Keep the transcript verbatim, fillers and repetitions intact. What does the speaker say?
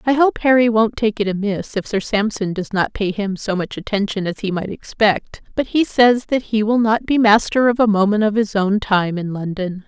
I hope Harry won't take it amiss if Sir Samson does not pay him so much attention as he might expect, but he says that he will not be master of a moment of his own time in London.